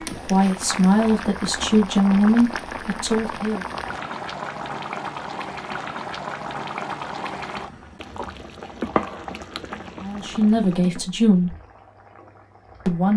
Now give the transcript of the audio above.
quiet smile of that astute young woman had told Hale. While she never gave to June,